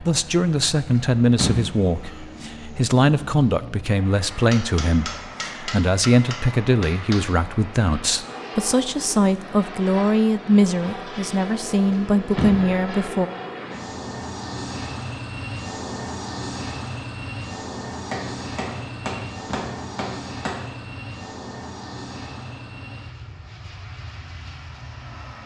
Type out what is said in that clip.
Thus, during the second 10 minutes of his walk, his line of conduct became less plain to him, and as he entered Piccadilly he was racked with doubts. But such a sight of glory and misery was never seen by Buccaneer before.